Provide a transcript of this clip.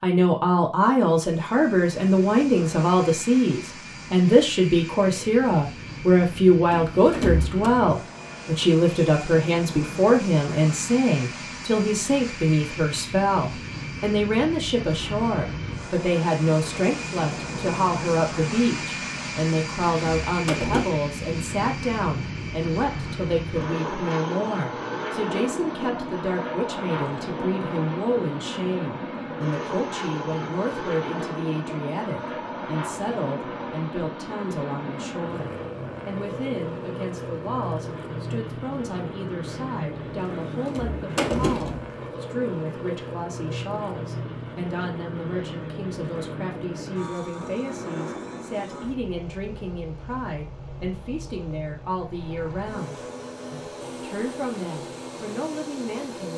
I know all isles and harbors and the windings of all the seas, and this should be Corcyra, where a few wild goatherds dwell. But she lifted up her hands before him and sang, till he sank beneath her spell. And they ran the ship ashore, but they had no strength left to haul her up the beach. And they crawled out on the pebbles and sat down and wept till they could weep no more. So Jason kept the dark witch maiden to breed him woe and shame. And the Colchi went northward into the Adriatic, and settled and built towns along the shore. And within, against the walls, stood thrones on either side, down the whole length of the hall, strewn with rich glossy shawls. And on them the merchant kings of those crafty sea-roving Phaeaces sat eating and drinking in pride, and feasting there all the year round. Turn from them, for no living man can